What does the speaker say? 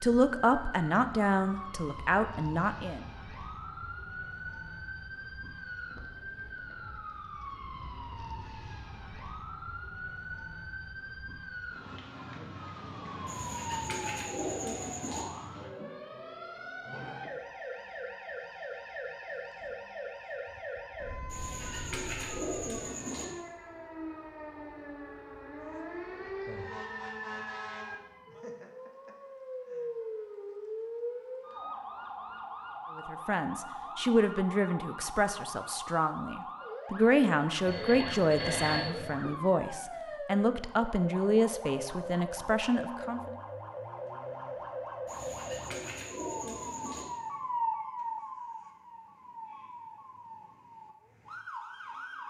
To look up and not down, to look out and not in. With her friends, she would have been driven to express herself strongly. The greyhound showed great joy at the sound of her friendly voice, and looked up in Julia's face with an expression of confidence.